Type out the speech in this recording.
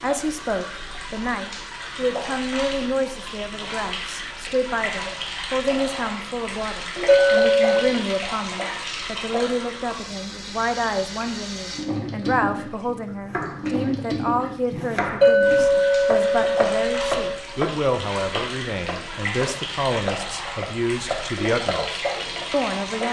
As he spoke, the knight, who had come nearly noiselessly over the grass, stood by them, holding his helm full of water, and looking grimly upon them. But the lady looked up at him with wide eyes wonderingly, and Ralph, beholding her, deemed that all he had heard of her goodness was but the very truth. Goodwill, however, remained, and this the colonists abused to the utmost. Born over